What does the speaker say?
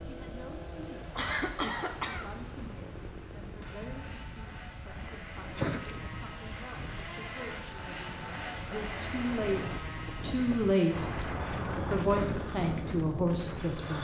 She had no sooner begun to knit than her very acute sense of touch noticed something wrong with the work she was knitting. It was too late. Her voice sank to a hoarse whisper.